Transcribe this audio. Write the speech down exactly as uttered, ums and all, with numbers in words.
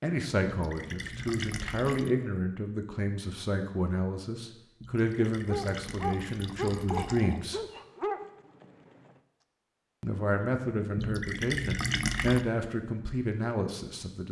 Any psychologist who is entirely ignorant of the claims of psychoanalysis could have given this explanation in children's dreams. Of our method of interpretation, and after complete analysis of the